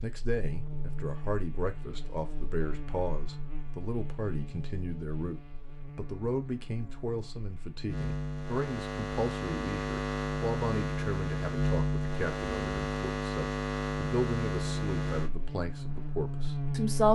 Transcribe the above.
Next day, after a hearty breakfast off the bear's paws, the little party continued their route, but the road became toilsome and fatiguing. During this compulsory leisure, Clawbonny determined to have a talk with the captain on an important subject, the building of a sloop out of the planks of the porpoise.